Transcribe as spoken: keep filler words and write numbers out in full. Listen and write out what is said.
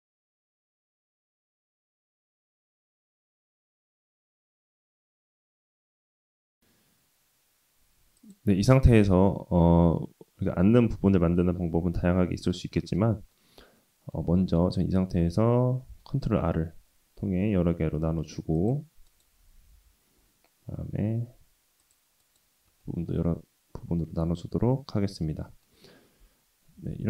네, 이 상태에서 어, 우리가 앉는 부분을 만드는 방법은 다양하게 있을 수 있겠지만 어, 먼저 전 이 상태에서 컨트롤 R을 통해 여러 개로 나눠주고 그다음에 부분도 여러 부분으로 나눠주도록 하겠습니다. 네, 이렇게